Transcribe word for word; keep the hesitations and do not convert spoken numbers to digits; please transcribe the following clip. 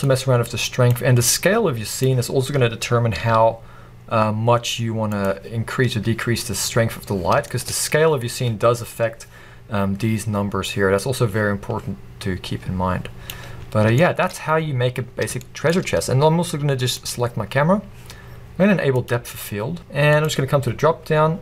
to mess around with the strength, and the scale of your scene is also going to determine how uh, much you want to increase or decrease the strength of the light, because the scale of your scene does affect um, these numbers here. That's also very important to keep in mind. But uh, yeah, that's how you make a basic treasure chest. And I'm also going to just select my camera. I'm going to enable depth of field, and I'm just going to come to the drop down,